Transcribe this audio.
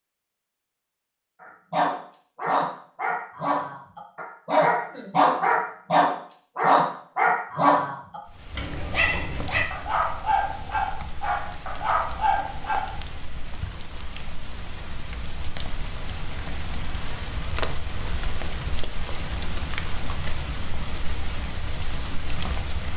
(no speech)